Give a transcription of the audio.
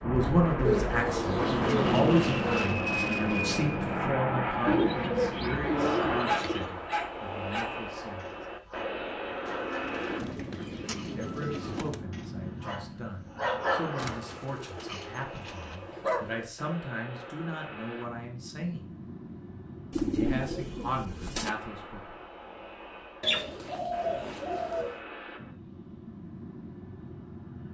was one of those accidents which always occurred and which seemed to form a part of the mysterious history of the Metro series. Never have spoken as I have just done. So many misfortunes have happened to me that I sometimes do not know what I am saying. Passing onward, Athos broke.